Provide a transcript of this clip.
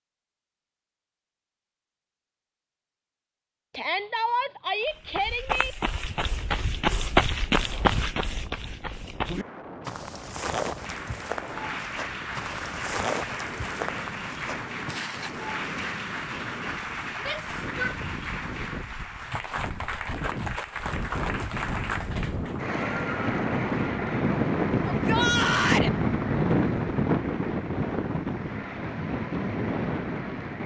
$10? Are you kidding me?